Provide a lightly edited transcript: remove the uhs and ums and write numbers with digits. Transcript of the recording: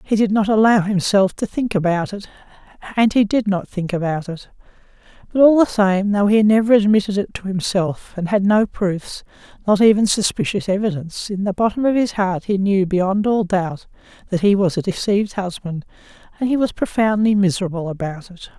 He did not allow himself to think about it, and he did not think about it. But all the same, though he never admitted it to himself, and had no proofs, not even suspicious evidence, in the bottom of his heart he knew beyond all doubt that he was a deceived husband, and he was profoundly miserable about it.